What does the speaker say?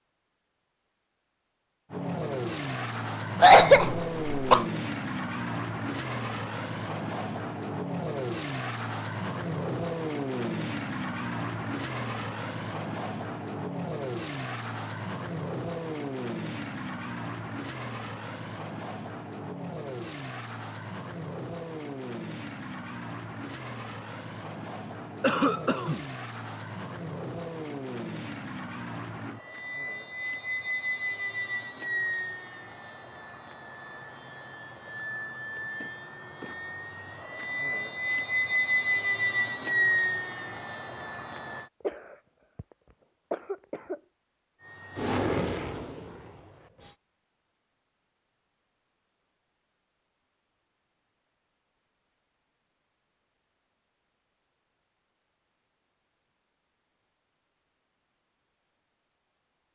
(no speech)